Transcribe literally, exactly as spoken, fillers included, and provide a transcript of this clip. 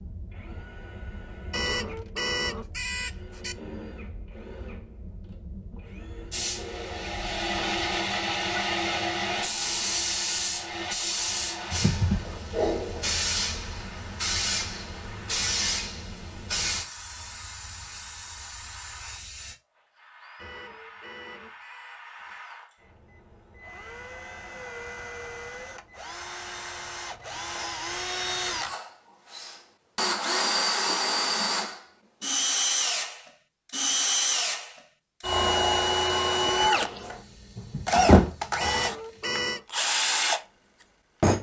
(no speech)